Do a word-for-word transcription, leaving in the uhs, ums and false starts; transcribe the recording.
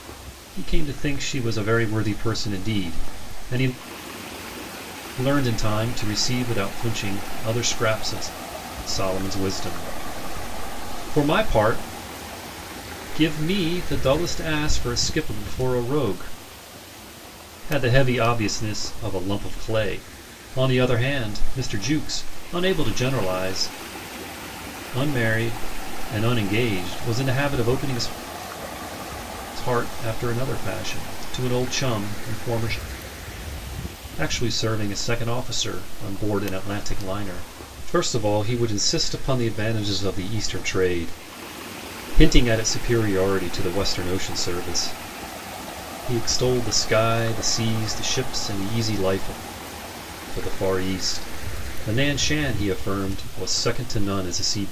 He came to think she was a very worthy person indeed, and he learned in time to receive without flinching other scraps of Solomon's wisdom. For my part, give me the dullest ass for a skipper before a rogue. Had the heavy obviousness of a lump of clay. On the other hand, Mister Jukes, unable to generalize, unmarried and unengaged, was in the habit of opening his heart after another fashion to an old chum and former sh actually serving as second officer on board an Atlantic liner. First of all, he would insist upon the advantages of the Eastern trade, hinting at its superiority to the Western Ocean Service. He extolled the sky, the seas, the ships, and the easy life of the Far East. The Nan Shan, he affirmed, was second to none as a sea